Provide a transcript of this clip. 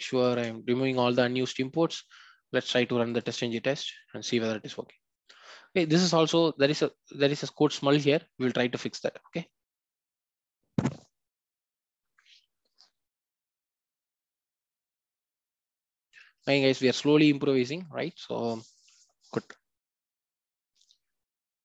sure I'm removing all the unused imports. Let's try to run the TestNG test and see whether it is working. Okay, this is also, there is a code small here. We'll try to fix that, okay? Hey guys, we are slowly improvising, right? So good.